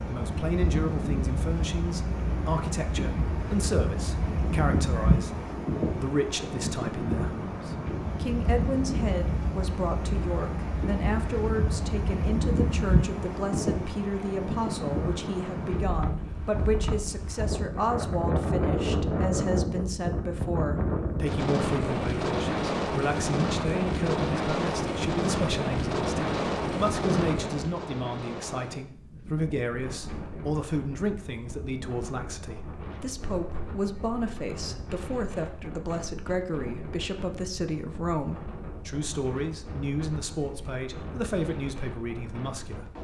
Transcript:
The most plain and durable things in furnishings, architecture and service characterise the rich of this type in their homes. King Edwin's head was brought to York, then afterwards taken into the church of the blessed Peter the Apostle, which he had begun, but which his successor Oswald finished, as has been said before. Taking more frequent vacations, relaxing each day and curbing his bad should be the special aims of this town. Musco's nature does not demand the exciting, the gregarious, or the food and drink things that lead towards laxity. This pope was Boniface, the fourth after the Blessed Gregory, bishop of the city of Rome. True stories, news and the sports page are the favourite newspaper reading of the muscular.